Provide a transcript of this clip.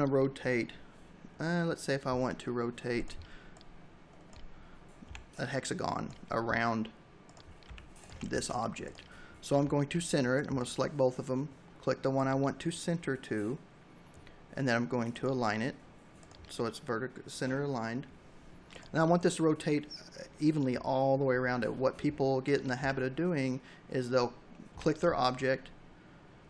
rotate, let's say if I want to rotate a hexagon around this object. So I'm going to center it. I'm going to select both of them, click the one I want to center to, and then I'm going to align it so it's center aligned. Now I want this to rotate evenly all the way around it. What people get in the habit of doing is they'll click their object,